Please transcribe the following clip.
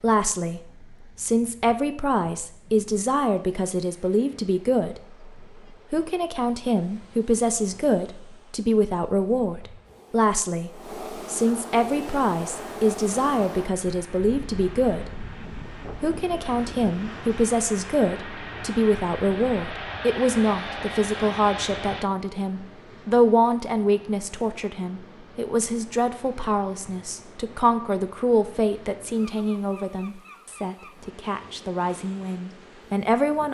Lastly, since every prize is desired because it is believed to be good, who can account him who possesses good to be without reward? Lastly, since every prize is desired because it is believed to be good, who can account him who possesses good to be without reward? It was not the physical hardship that daunted him, though want and weakness tortured him. It was his dreadful powerlessness to conquer the cruel fate that seemed hanging over them, set to catch the rising wind. And everyone